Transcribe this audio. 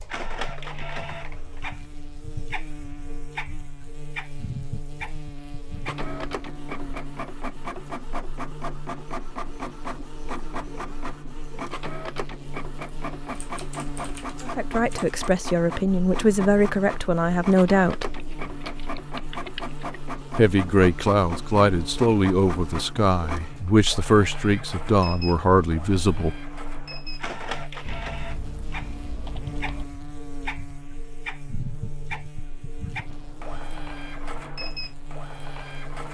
Perfect right to express your opinion, which was a very correct one, I have no doubt. Heavy grey clouds glided slowly over the sky, in which the first streaks of dawn were hardly visible.